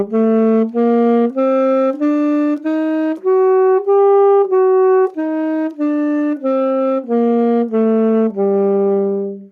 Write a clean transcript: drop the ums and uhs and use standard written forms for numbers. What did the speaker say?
(no speech)